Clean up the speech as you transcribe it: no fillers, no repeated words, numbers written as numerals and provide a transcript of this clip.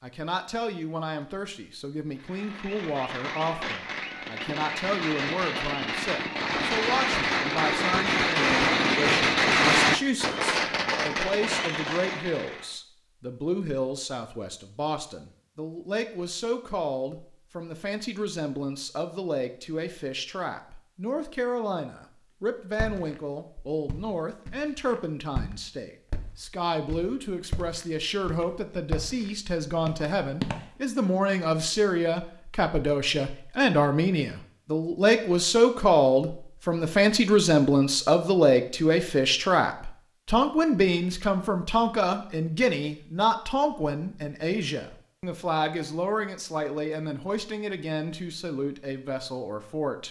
I cannot tell you when I am thirsty, so give me clean, cool water often. I cannot tell you in words when I am sick, so watch me, and by signs you can Massachusetts, the place of the great hills, the Blue Hills southwest of Boston. The lake was so called from the fancied resemblance of the lake to a fish trap. North Carolina, Rip Van Winkle, Old North, and Turpentine State. Sky blue, to express the assured hope that the deceased has gone to heaven, is the morning of Syria, Cappadocia, and Armenia. The lake was so called from the fancied resemblance of the lake to a fish trap. Tonquin beans come from Tonka in Guinea, not Tonquin in Asia. The flag is lowering it slightly and then hoisting it again to salute a vessel or fort.